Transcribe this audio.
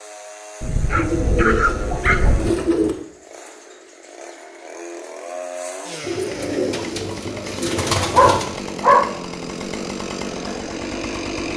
(no speech)